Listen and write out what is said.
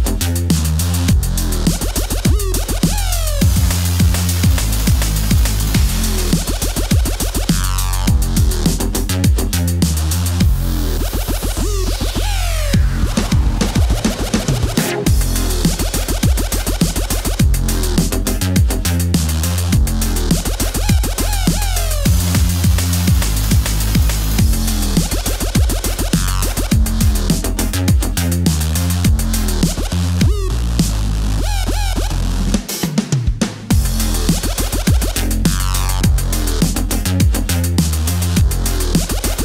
(no speech)